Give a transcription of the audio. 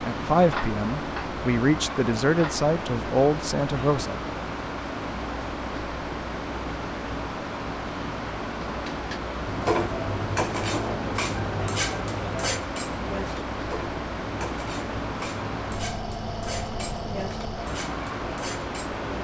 At 5 p.m., we reached the deserted site of Old Santa Rosa.